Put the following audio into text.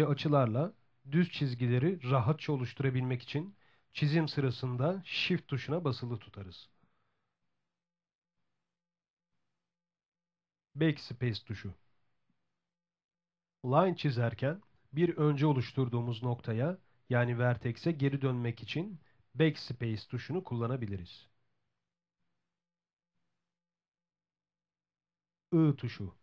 açılarla düz çizgileri rahatça oluşturabilmek için çizim sırasında Shift tuşuna basılı tutarız. Backspace tuşu. Line çizerken bir önce oluşturduğumuz noktaya, yani vertex'e geri dönmek için Backspace tuşunu kullanabiliriz. I tuşu.